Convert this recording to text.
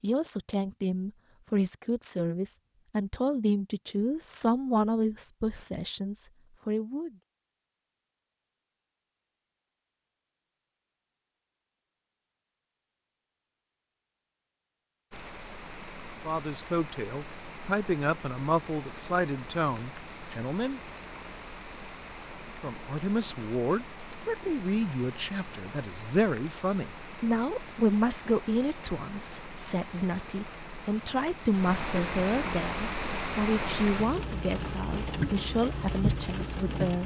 He also thanked him for his good service and told him to choose some one of his possessions for a wood. Father's coattail, piping up in a muffled, excited tone, "Gentlemen, from Artemus Ward, let me read you a chapter that is very funny." "Now we must go in at once," said Snati, and tried to master her then, for if she once gets out we shall have no chance with her.